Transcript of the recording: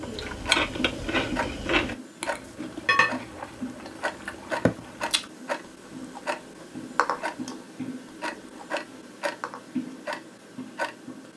(no speech)